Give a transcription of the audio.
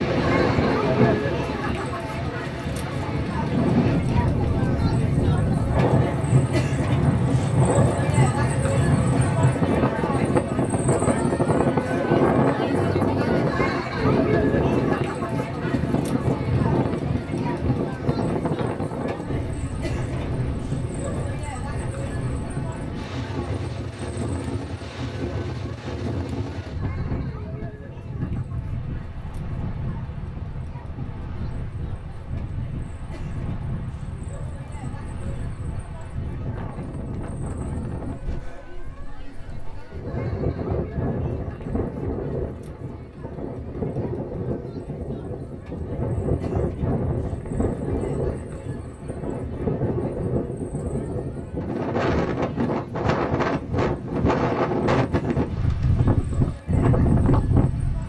(no speech)